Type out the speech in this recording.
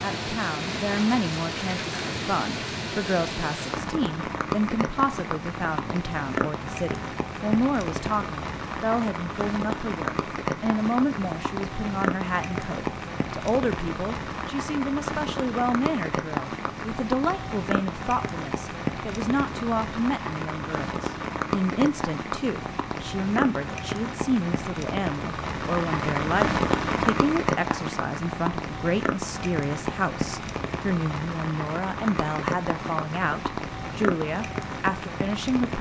Out of town, there are many more chances for fun for girls past 16 than can possibly be found in town or the city. While Nora was talking, Belle had been folding up her work, and in a moment more she was putting on her hat and coat. To older people, she seemed an especially well-mannered girl, with a delightful vein of thoughtfulness that was not too often met in young girls. In an instant, too, she remembered that she had seen this little animal, or one very like it, taking its exercise in front of the great mysterious house. Her knew when Nora and Belle had their falling out, Julia, after finishing her